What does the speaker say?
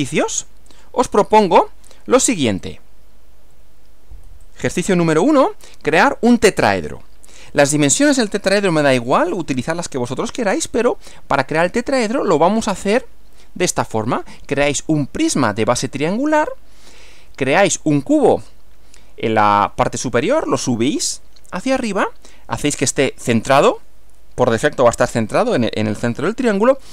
ejercicios, os propongo lo siguiente. Ejercicio número 1, crear un tetraedro. Las dimensiones del tetraedro me da igual, utilizar las que vosotros queráis, pero para crear el tetraedro lo vamos a hacer de esta forma. Creáis un prisma de base triangular, creáis un cubo en la parte superior, lo subís hacia arriba, hacéis que esté centrado, por defecto va a estar centrado en el centro del triángulo,